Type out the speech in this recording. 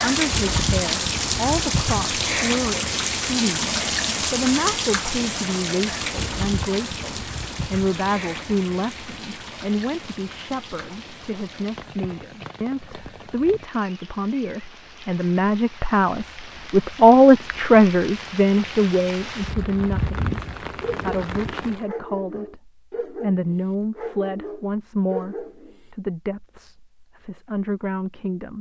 Under his care, all the crops flourished splendidly, but the master proved to be wasteful and ungrateful, and Rubezahl soon left him, and went to be shepherd to his next neighbour. He danced 3 times upon the earth, and the magic palace, with all its treasures, vanished away into the nothingness out of which he had called it, and the gnome fled once more to the depths of his underground kingdom.